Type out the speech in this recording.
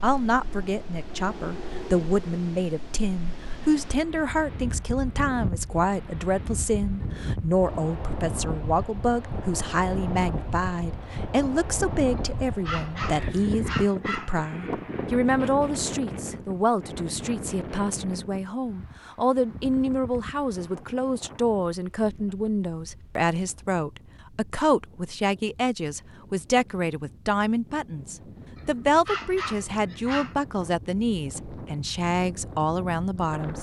I'll not forget Nick Chopper, the woodman made of tin, whose tender heart thinks killing time is quite a dreadful sin, nor old Professor Wogglebug, who's highly magnified, and looks so big to everyone that he is filled with pride. He remembered all the streets, the well-to-do streets he had passed on his way home, all the innumerable houses with closed doors and curtained windows. At his throat, a coat with shaggy edges was decorated with diamond buttons. The velvet breeches had jeweled buckles at the knees and shags all around the bottoms.